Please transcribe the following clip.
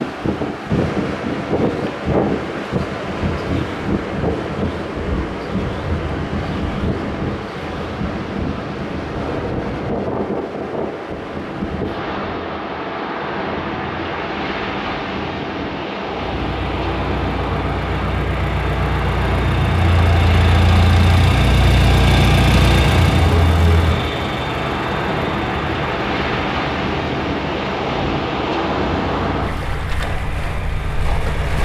(no speech)